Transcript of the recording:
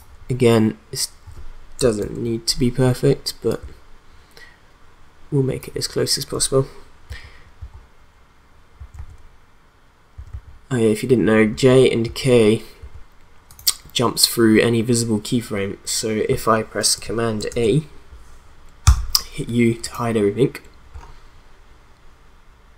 Again, it doesn't need to be perfect, but we'll make it as close as possible. Oh yeah, if you didn't know, J and K jumps through any visible keyframe. So if I press Command A, hit U to hide everything,